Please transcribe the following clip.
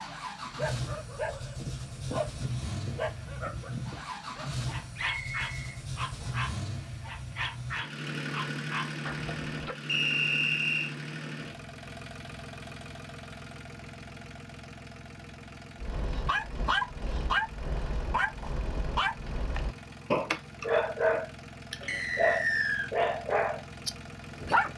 (no speech)